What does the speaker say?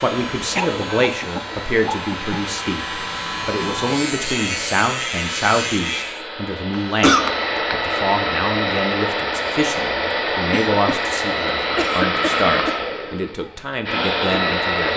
What we could see of the glacier appeared to be pretty steep, but it was only between the south and southeast, under the new land, that the fog now and again lifted sufficiently to enable us to see that it was going to start, and it took time to get them into their